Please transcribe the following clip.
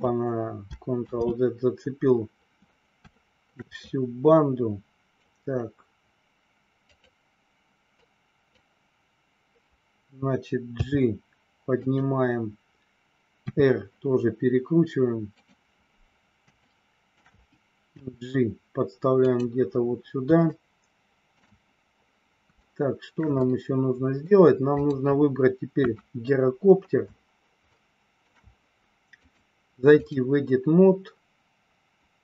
Опа-на, Ctrl-Z зацепил всю банду. Так. Значит, G поднимаем, R тоже перекручиваем. G подставляем где-то вот сюда. Так, что нам еще нужно сделать? Нам нужно выбрать теперь гирокоптер. Зайти в Edit Mode.